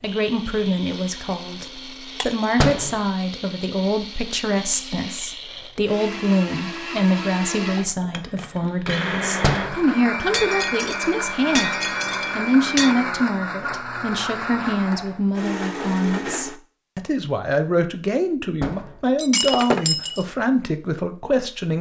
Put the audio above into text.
A great improvement it was called, but Margaret sighed over the old picturesqueness, the old gloom, and the grassy wayside of former days. "Come here, come directly, it's Miss Hannah." And then she went up to Margaret and shook her hands with motherly fondness. "That is why I wrote again to you, my own darling, a frantic little questioning